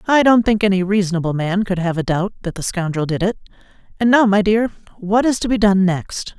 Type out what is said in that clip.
I don't think any reasonable man could have a doubt that the scoundrel did it. And now, my dear, what is to be done next?"